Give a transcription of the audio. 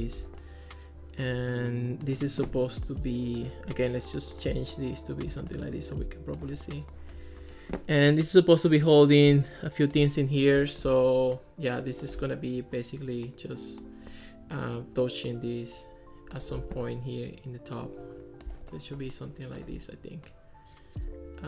and this is supposed to be, again, let's just change this to be something like this so we can probably see. And this is supposed to be holding a few things in here, so yeah, this is gonna be basically just touching this at some point here in the top. So it should be something like this, I think.